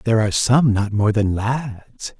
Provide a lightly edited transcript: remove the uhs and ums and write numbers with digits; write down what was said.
There are some not more than lads.